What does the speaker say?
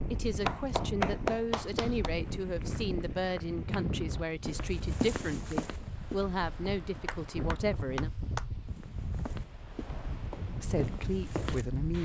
It is a question that those, at any rate, who have seen the bird in countries where it is treated differently will have no difficulty whatever in. Said Cleek with an amused